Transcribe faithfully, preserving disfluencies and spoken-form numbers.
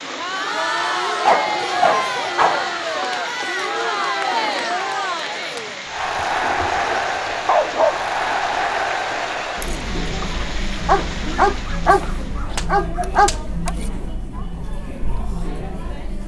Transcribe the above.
Oh!